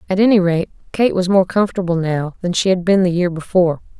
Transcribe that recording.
At any rate, Kate was more comfortable now than she had been the year before.